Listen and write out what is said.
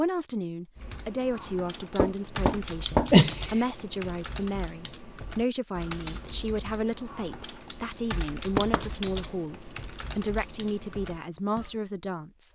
One afternoon, a day or two after Brandon's presentation, a message arrived from Mary, notifying me that she would have a little fete that evening in one of the smaller halls, and directing me to be there as master of the dance.